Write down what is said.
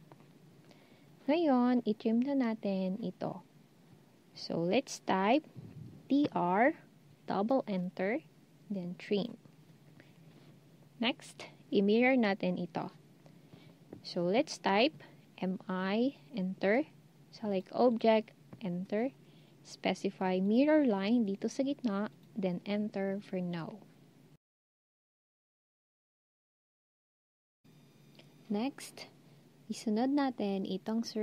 Ngayon, i-trim na natin ito. So, let's type tr, double enter, then trim. Next, i-mirror natin ito. So, let's type mi, enter, select object, enter, specify mirror line dito sa gitna, then enter for no. Next, isunod natin itong